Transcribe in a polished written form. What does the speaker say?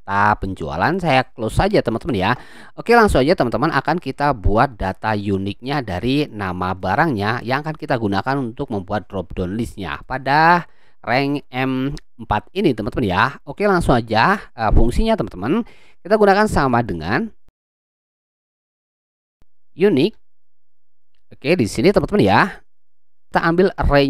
penjualan saya close saja teman-teman ya. Oke, langsung aja teman-teman akan kita buat data uniknya dari nama barangnya yang akan kita gunakan untuk membuat drop down listnya pada rank M4 ini teman-teman ya. Oke, langsung aja fungsinya teman-teman kita gunakan sama dengan unique. Oke, di sini teman-teman ya kita ambil array